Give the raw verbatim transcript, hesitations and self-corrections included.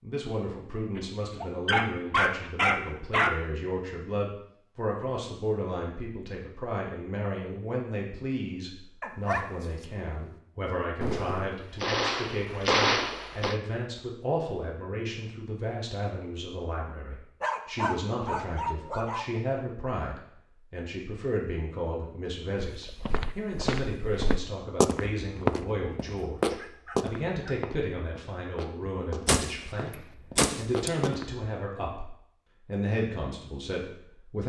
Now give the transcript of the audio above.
This wonderful Prudence must have been a lingering touch of the mythical Playmare's Yorkshire blood, for across the borderline people take a pride in marrying when they please, not when they can. However, I contrived to extricate myself and advanced with awful admiration through the vast avenues of the library. She was not attractive, but she had her pride, and she preferred being called Miss Vesey's. Hearing so many persons talk about raising the Royal George, I began to take pity on that fine old ruin of British plank, and determined to have her up. And the head constable said,